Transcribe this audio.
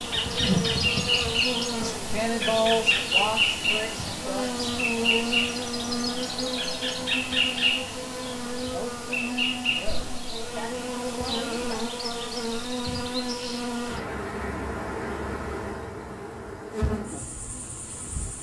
Cannonballs, walks, bricks,